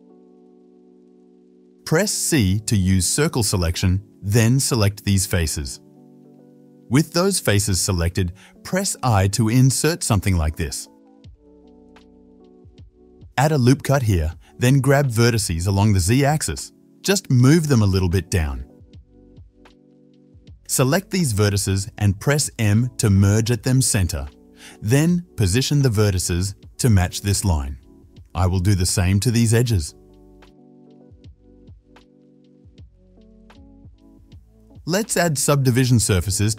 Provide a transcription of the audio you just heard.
Press C to use circle selection, then select these faces. With those faces selected, press I to insert something like this. Add a loop cut here, then grab vertices along the Z-axis. Just move them a little bit down. Select these vertices and press M to merge at them center. Then position the vertices to match this line. I will do the same to these edges. Let's add subdivision surfaces